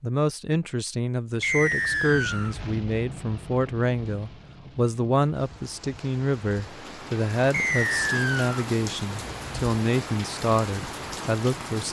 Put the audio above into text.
The most interesting of the short excursions we made from Fort Wrangell was the one up the Stickeen River to the head of steam navigation, till Nathan Stoddard had looked for